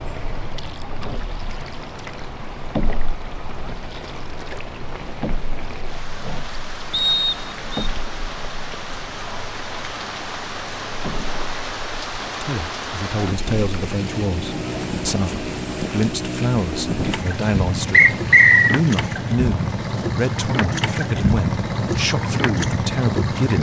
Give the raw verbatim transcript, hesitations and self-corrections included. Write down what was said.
As he told his tales of the French wars, summer glimpsed flowers where daylight stood. Moonlight at noon, red twilight, fleckered and wet, shot through with terrible giddiness.